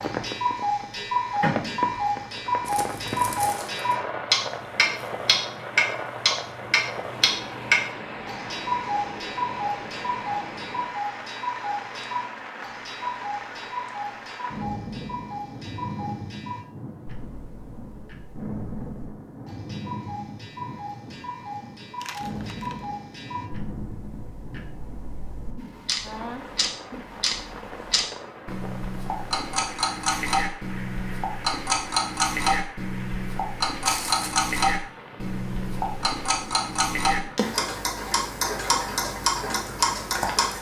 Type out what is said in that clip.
(no speech)